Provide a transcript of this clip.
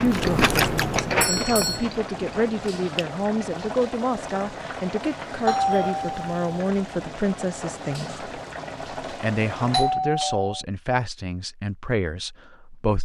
and tell the people to get ready to leave their homes and to go to Moscow and to get carts ready for tomorrow morning for the princess's things. And they humbled their souls in fastings and prayers,